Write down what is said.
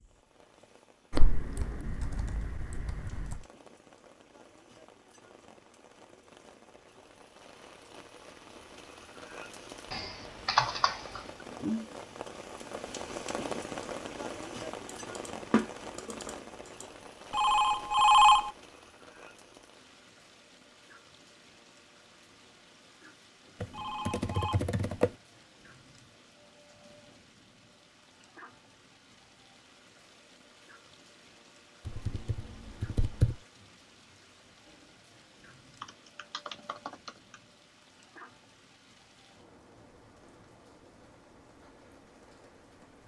(no speech)